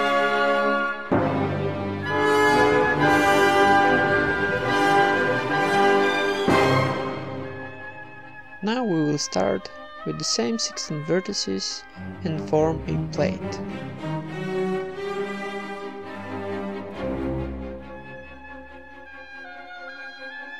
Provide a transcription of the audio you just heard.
Now we will start with the same 16 vertices and form a plate.